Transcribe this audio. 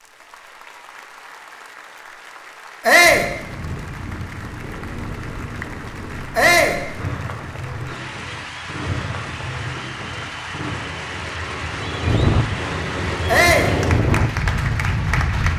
Hey! Hey!